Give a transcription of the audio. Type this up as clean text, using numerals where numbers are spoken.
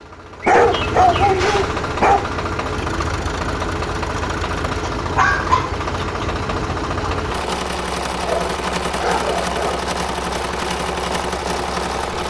(no speech)